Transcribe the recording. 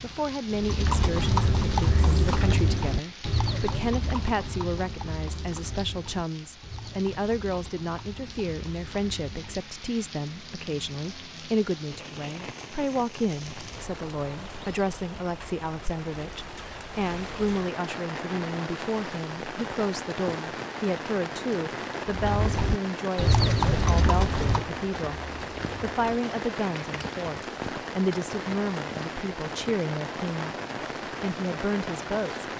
The four had many excursions and picnics into the country together, but Kenneth and Patsy were recognized as especial chums, and the other girls did not interfere in their friendship except to tease them, occasionally, in a good-natured way. "Pray walk in," said the lawyer, addressing Alexei Alexandrovich, and, gloomily ushering Karina in before him, he closed the door. He had heard, too, the bells pealing joyously from the tall belfry of the cathedral, the firing of the guns in the fort, and the distant murmur of the people cheering their king. And he had burned his boats